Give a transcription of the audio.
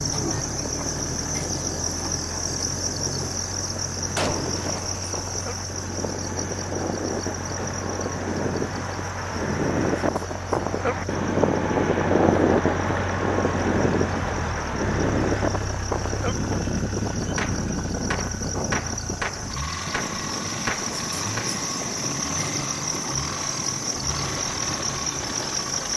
(no speech)